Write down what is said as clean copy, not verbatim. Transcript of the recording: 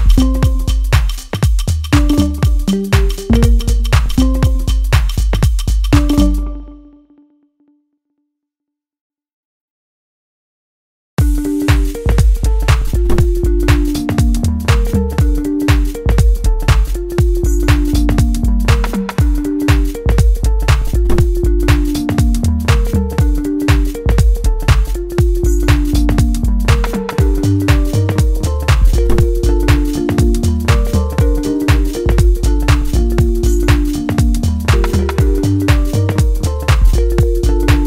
(no speech)